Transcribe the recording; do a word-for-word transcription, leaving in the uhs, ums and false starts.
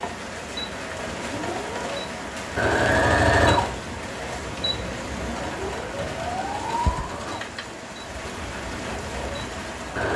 (no speech)